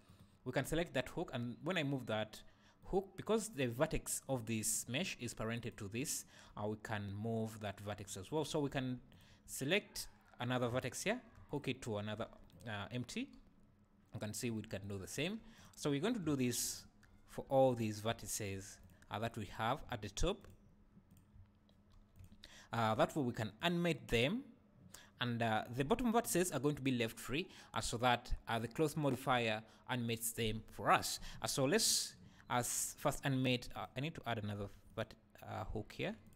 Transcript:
We can select that hook, and when I move that hook, because the vertex of this mesh is parented to this, we can move that vertex as well. So we can select another vertex here, hook it to another empty. You can see we can do the same. So we're going to do this for all these vertices that we have at the top. That way we can animate them, and the bottom vertices are going to be left free so that the cloth modifier animates them for us. So let's first animate. I need to add another hook here.